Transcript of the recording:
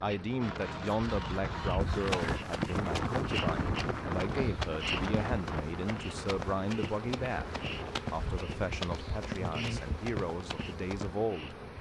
I deemed that yonder black-browed girl had been my concubine, and I gave her to be a handmaiden to Sir Brian the Buggy Bear, after the fashion of patriarchs and heroes of the days of old.